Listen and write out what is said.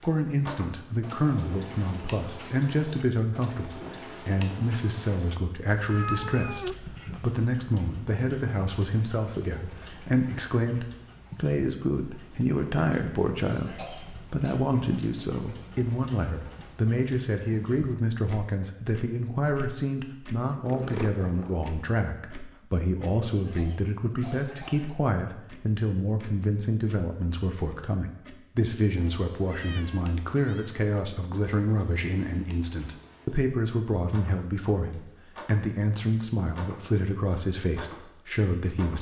For an instant the Colonel looked nonplussed and just a bit uncomfortable, and Mrs. Sellers looked actually distressed. But the next moment the head of the house was himself again, and exclaimed, "Play is good, and you are tired, poor child, but I wanted you so." In one letter the Major said he agreed with Mr. Hawkins that the Inquirer seemed not altogether on the wrong track, but he also agreed that it would be best to keep quiet until more convincing developments were forthcoming. This vision swept Washington's mind clear of its chaos of glittering rubbish in an instant. The papers were brought and held before him, and the answering smile that flitted across his face showed that he was